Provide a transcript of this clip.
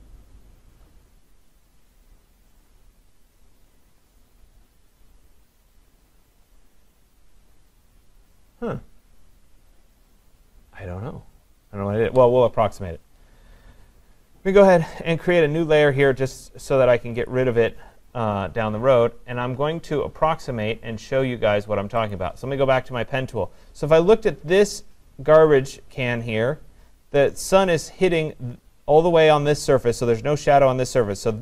I don't know. I don't know what it is. Well, we'll approximate it. Let me go ahead and create a new layer here just so that I can get rid of it down the road. And I'm going to approximate and show you guys what I'm talking about. So let me go back to my pen tool. So if I looked at this garbage can here, the sun is hitting all the way on this surface, so there's no shadow on this surface. So